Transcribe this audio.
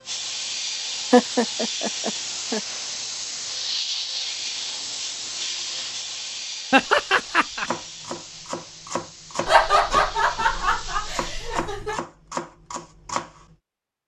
(no speech)